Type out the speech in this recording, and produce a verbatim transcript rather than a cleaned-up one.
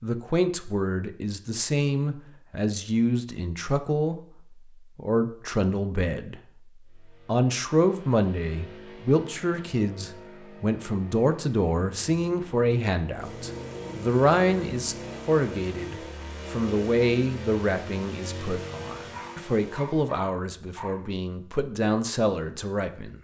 The quaint word is the same as used in truckle or trundle bed. On Shrove Monday, Wiltshire kids went from door to door singing for a handout. The rind is corrugated from the way the wrapping is put on for a couple of hours before being put down cellar to ripen.